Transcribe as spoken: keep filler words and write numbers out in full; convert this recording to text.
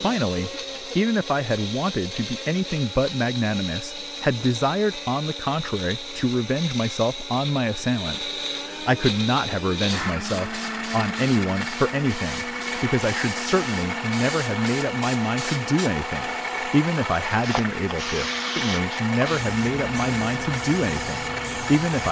Finally, even if I had wanted to be anything but magnanimous, had desired on the contrary to revenge myself on my assailant, I could not have revenged myself on anyone for anything, because I should certainly never have made up my mind to do anything, even if I had been able to. Certainly never have made up my mind to do anything, even if I